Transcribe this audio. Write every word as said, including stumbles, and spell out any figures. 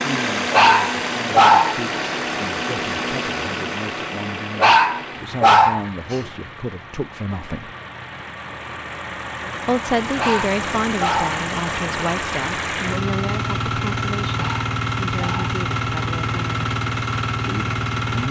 Meanwhile, others with elevated feet and getting peppered had admitted one day decided buying the horse you could have took for nothing. Old Sedley grew very fond of his daughter after his wife's death, and Amelia had the consolation of doing her duty by the old man.